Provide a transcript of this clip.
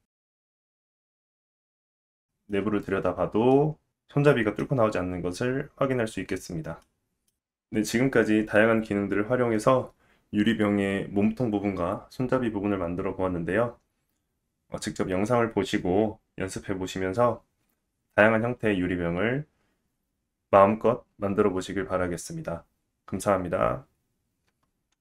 내부를 들여다봐도 손잡이가 뚫고 나오지 않는 것을 확인할 수 있겠습니다. 네, 지금까지 다양한 기능들을 활용해서 유리병의 몸통 부분과 손잡이 부분을 만들어 보았는데요. 직접 영상을 보시고 연습해 보시면서 다양한 형태의 유리병을 마음껏 만들어 보시길 바라겠습니다. 감사합니다.